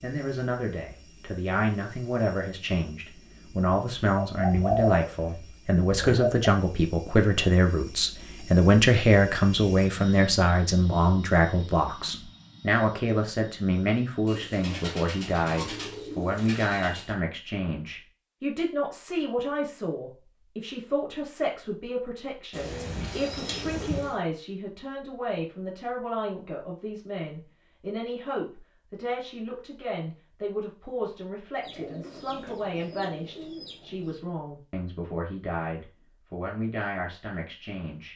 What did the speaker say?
Then there is another day, to the eye nothing whatever has changed, when all the smells are new and delightful, and the whiskers of the Jungle People quiver to their roots, and the winter hair comes away from their sides in long draggled locks. Now Akela said to me many foolish things before he died, for when we die our stomachs change. You did not see what I saw. If she thought her sex would be a protection, if with shrinking eyes she had turned away from the terrible anger of these men, in any hope that ere she looked again they would have paused and reflected and slunk away and vanished, she was wrong. Things before he died, for when we die our stomachs change.